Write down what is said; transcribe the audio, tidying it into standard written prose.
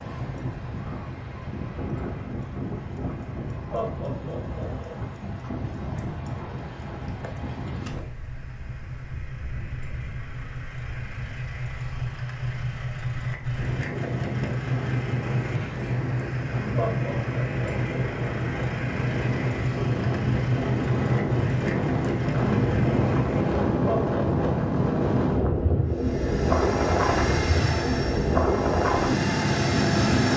(no speech)